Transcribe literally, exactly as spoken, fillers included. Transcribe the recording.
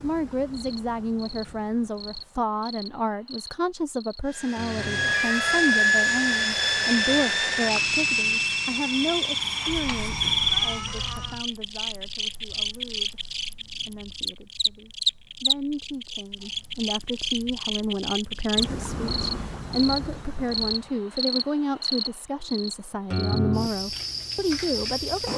Margaret, zigzagging with her friends over thought and art, was conscious of a personality that transcended their own and dwarfed their activities. I have no experience of this profound desire to which you allude, enunciated Sibby. Then tea came, and after tea, Helen went on preparing her speech, and Margaret prepared one too, for they were going out to a discussion society on the morrow. What do you do? But the opening